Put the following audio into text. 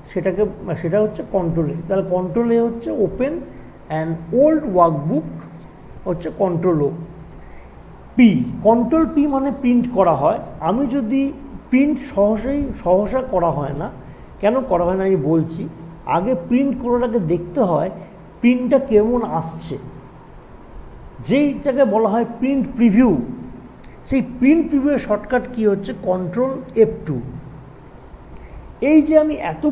সেটা হচ্ছে কন্ট্রোল এ। তাহলে কন্ট্রোল এ হচ্ছে ওপেন অ্যান ওল্ড ওয়ার্কবুক হচ্ছে কন্ট্রোল ও। পি, কন্ট্রোল পি মানে প্রিন্ট করা হয়। আমি যদি প্রিন্ট সহসা করা হয় না, কেন করা হয় না আমি বলছি। আগে প্রিন্ট করার আগে দেখতে হয় প্রিন্টটা কেমন আসছে। যেই জায়গায় বলা হয় প্রিন্ট প্রিভিউ, সেই প্রিন্ট প্রিভিউয়ের শর্টকাট কী হচ্ছে কন্ট্রোল F2। এই যে আমি এত